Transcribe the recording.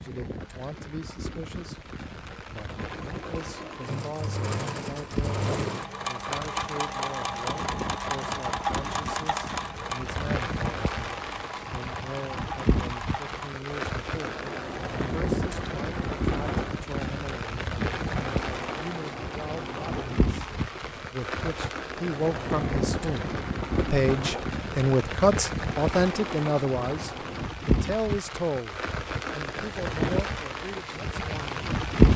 She didn't want to be suspicious, but his thoughts about her was now a trait more of love or self-consciousness in his manner than there had been 15 years before. First, his wife had tried to control him away from the unibrow haughtiness with which he woke from his swoon. Page, and with cuts, authentic and otherwise, the tale was told, and the people of New York were greeted next morning